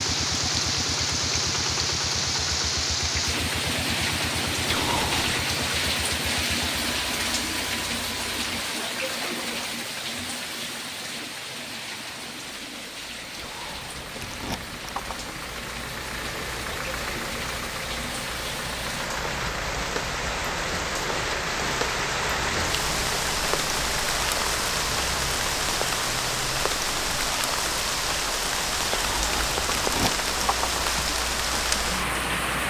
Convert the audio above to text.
(no speech)